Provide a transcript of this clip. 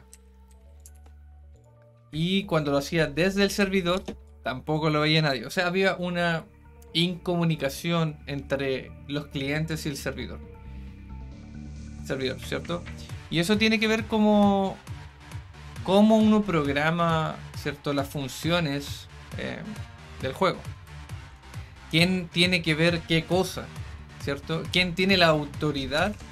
Y cuando lo hacía desde el servidor, tampoco lo veía nadie. O sea, había una incomunicación entre los clientes y el servidor, ¿cierto? Y eso tiene que ver cómo uno programa, ¿cierto?, las funciones del juego. ¿Quién tiene que ver qué cosa? ¿Cierto? ¿Quién tiene la autoridad